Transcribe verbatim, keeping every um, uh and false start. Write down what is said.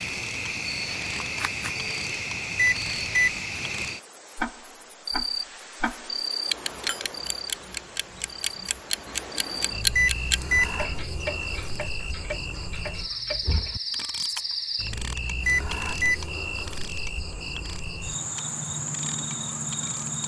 (no speech)